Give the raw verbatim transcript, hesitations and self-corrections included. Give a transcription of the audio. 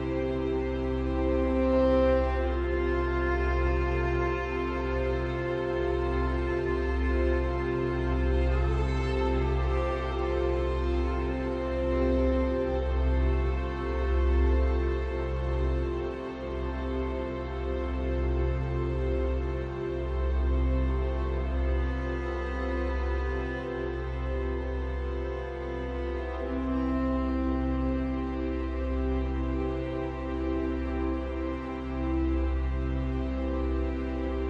(no speech)